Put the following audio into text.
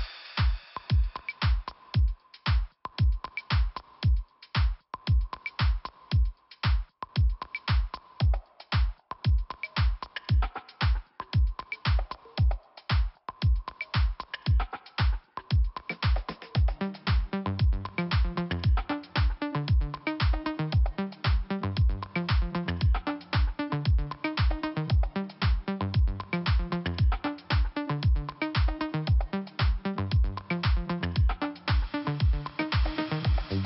(no speech)